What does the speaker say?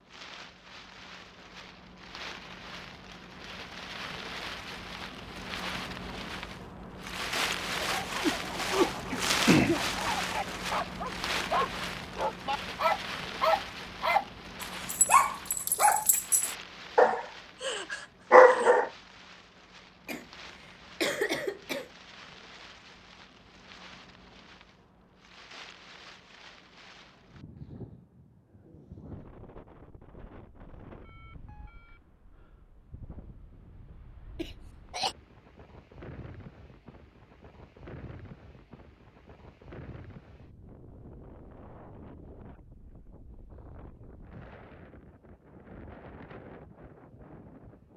(no speech)